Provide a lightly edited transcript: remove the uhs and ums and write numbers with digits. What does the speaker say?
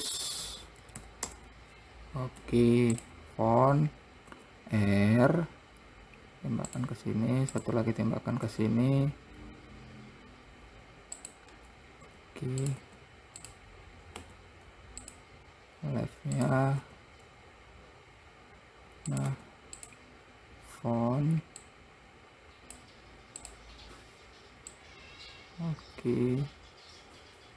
Oke, font R, tembakan ke sini, satu lagi tembakan ke sini. Oke, left-nya. Nah, font. Oke,